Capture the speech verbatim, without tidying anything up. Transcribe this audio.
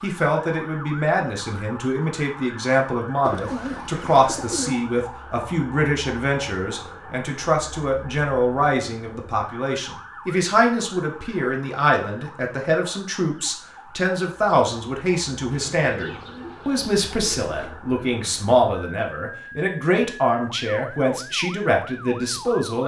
He felt that it would be madness in him to imitate the example of Monmouth, to cross the sea with a few British adventurers, and to trust to a general rising of the population. If His Highness would appear in the island at the head of some troops, tens of thousands would hasten to his standard. Was Miss Priscilla, looking smaller than ever, in a great armchair whence she directed the disposal